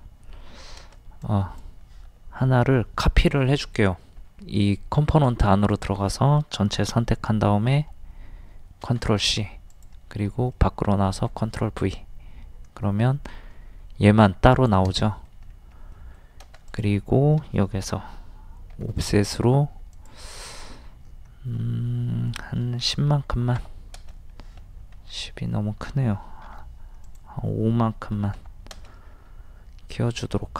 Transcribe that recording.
하나를 카피를 해줄게요. 이 컴포넌트 안으로 들어가서 전체 선택한 다음에 컨트롤 C, 그리고 밖으로 나와서 컨트롤 V. 그러면 얘만 따로 나오죠. 그리고 여기서 옵셋으로 한 10만큼만, 10이 너무 크네요. 한 5만큼만 키워주도록